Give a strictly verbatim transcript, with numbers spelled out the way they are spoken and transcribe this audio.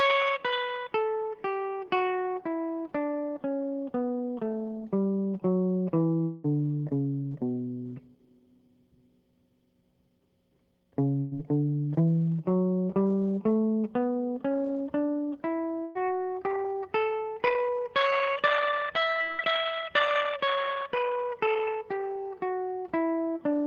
(no speech)